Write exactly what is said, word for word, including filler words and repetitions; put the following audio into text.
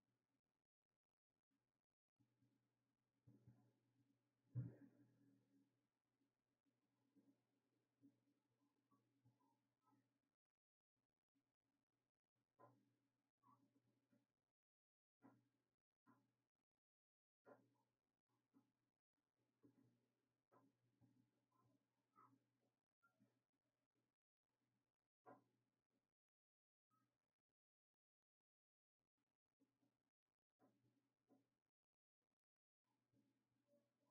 (no speech)